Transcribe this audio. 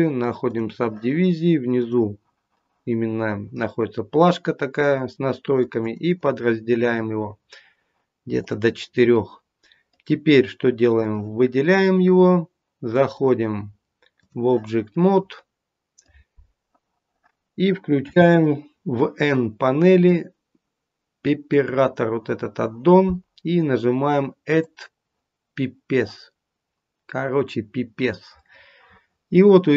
Находим сабдивизии. Внизу именно находится плашка такая с настройками. И подразделяем его где-то до 4. Теперь что делаем? Выделяем его. Заходим в Object Mode. И включаем в N-панели Peperator, вот этот аддон. И нажимаем Add Pipes. Короче, пипес. И вот